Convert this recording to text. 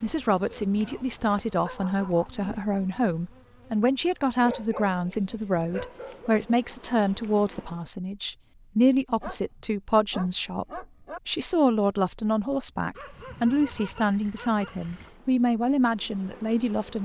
Mrs. Roberts immediately started off on her walk to her own home, and when she had got out of the grounds into the road, where it makes a turn towards the parsonage, nearly opposite to Podgens' shop, she saw Lord Lufton on horseback, and Lucy standing beside him. We may well imagine that Lady Lufton